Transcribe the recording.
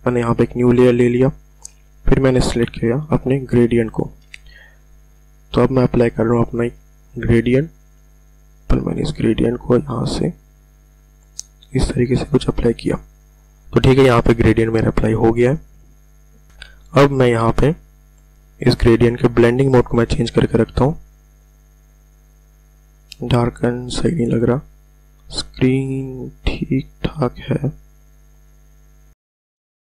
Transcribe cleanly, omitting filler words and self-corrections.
मैंने यहाँ पे एक न्यू लेयर ले लिया, फिर मैंने सिलेक्ट किया अपने ग्रेडियंट को। तो अब मैं अप्लाई कर रहा हूँ अपना ग्रेडियंट, पर मैंने इस ग्रेडियंट को यहाँ से इस तरीके से कुछ अप्लाई किया। तो ठीक है, यहाँ पे ग्रेडियंट मेरा अप्लाई हो गया है। अब मैं यहाँ पे इस ग्रेडियंट के ब्लेंडिंग मोड को मैं चेंज करके रखता हूँ। डार्कन सही नहीं लग रहा, स्क्रीन ठीक ठाक है।